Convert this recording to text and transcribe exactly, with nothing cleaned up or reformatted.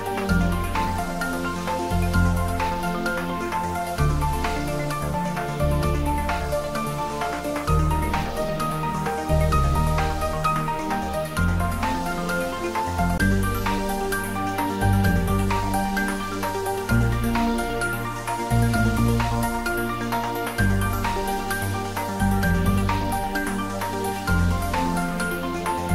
(no speech)